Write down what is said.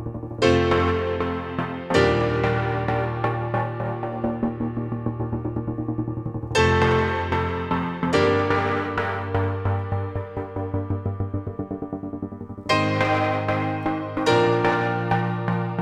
(no speech)